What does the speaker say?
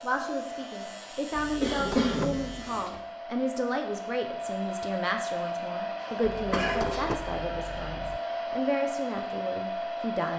While she was speaking, they found themselves in a woman's hall, and his delight was great at seeing his dear master once more. The good king was quite satisfied with his promise, and very soon afterward he died.